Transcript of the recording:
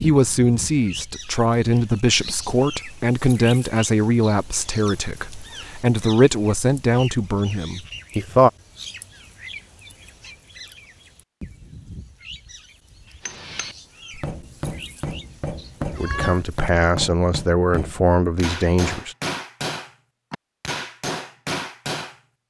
He was soon seized, tried in the bishop's court, and condemned as a relapsed heretic, and the writ was sent down to burn him. He thought. Would come to pass unless they were informed of these dangers.